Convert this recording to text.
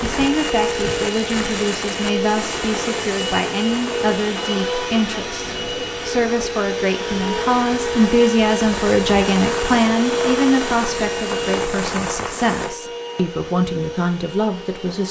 The same effect which religion produces may thus be secured by any other deep interest: service for a great human cause, enthusiasm for a gigantic plan, even the prospect of a great personal success. Of wanting the kind of love that was